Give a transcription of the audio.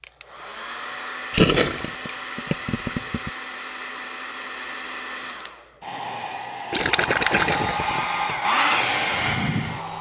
(no speech)